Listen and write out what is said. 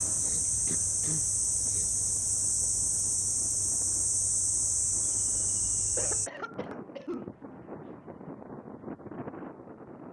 (no speech)